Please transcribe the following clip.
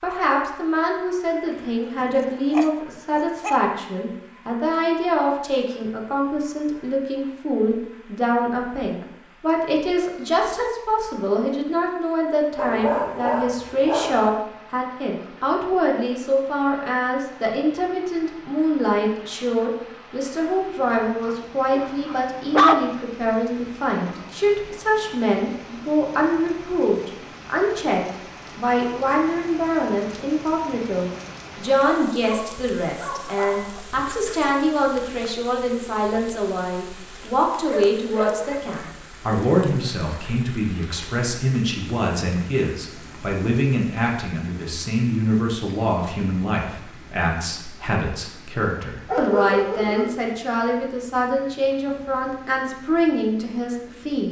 Perhaps the man who said the thing had a gleam of satisfaction at the idea of taking a complacent looking fool down a peg, but it is just as possible he did not know at the time that his stray shot had hit. Outwardly, so far as the intermittent moonlight showed, Mr. Hoopdriver was quietly but eagerly preparing to fight. Should such men go unreproved, unchecked, by wandering baronet incognito? John guessed the rest, and after standing on the threshold in silence a while, walked away towards the camp. Our Lord himself came to be the express image he was and is, by living and acting under this same universal law of human life, acts, habits, character. "All right then," said Charlie with a sudden change of front and springing to his feet.